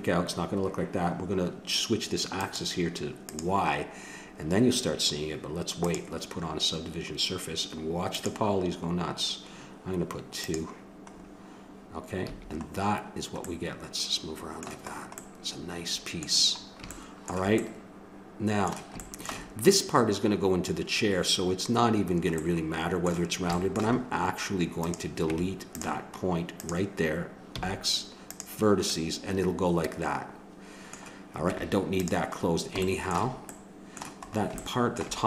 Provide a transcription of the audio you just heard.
Okay, it's not going to look like that. We're going to switch this axis here to Y, and then you'll start seeing it, but let's wait. Let's put on a subdivision surface and watch the polys go nuts. I'm going to put 2. Okay, and that is what we get. Let's just move around like that. It's a nice piece. All right, now this part is going to go into the chair, so it's not even going to really matter whether it's rounded, but I'm actually going to delete that point right there, X vertices, and it'll go like that. All right, I don't need that closed anyhow. That part, the top